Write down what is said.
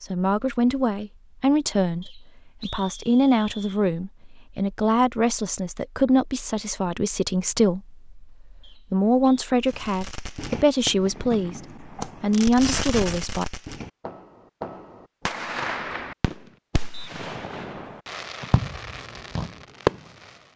So Margaret went away and returned, and passed in and out of the room in a glad restlessness that could not be satisfied with sitting still. The more wants Frederick had, the better she was pleased, and he understood all this by...